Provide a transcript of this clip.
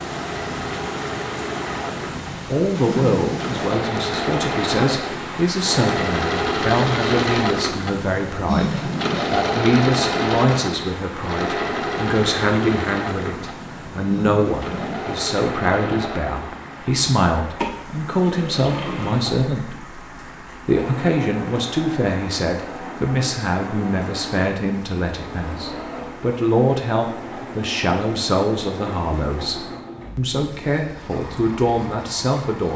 All the world, as well as Mrs. Footiply says, is a circle. Belle has her Venus in her very pride. That Venus rises with her pride and goes hand in hand with it, and no one is so proud as Belle. He smiled and called himself my servant. The occasion was too fair, he said, for Miss Howe, who never spared him to let it pass. But Lord help the shallow souls of the Harlowes, who so careful to adorn that self-adorning